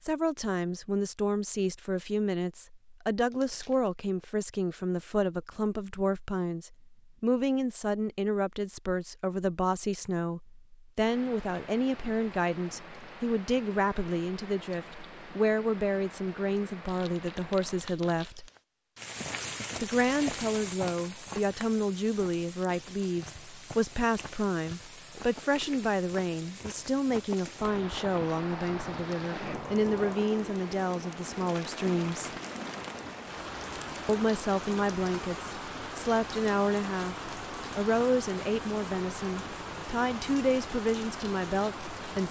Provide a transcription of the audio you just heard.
Several times, when the storm ceased for a few minutes, a Douglas squirrel came frisking from the foot of a clump of dwarf pines, moving in sudden interrupted spurts over the bossy snow. Then, without any apparent guidance, he would dig rapidly into the drift, where were buried some grains of barley that the horses had left. The grand color glow, the autumnal jubilee of ripe leaves, was past prime, but freshened by the rain, was still making a fine show along the banks of the river and in the ravines and the dells of the smaller streams. I rolled myself in my blankets, slept an hour and a half, arose and ate more venison, tied 2 days' provisions to my belt, and